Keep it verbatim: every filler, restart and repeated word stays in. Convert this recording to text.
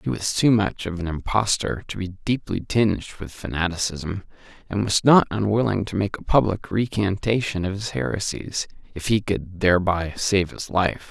He was too much of an impostor to be deeply tinged with fanaticism, and was not unwilling to make a public recantation of his heresies, if he could thereby save his life.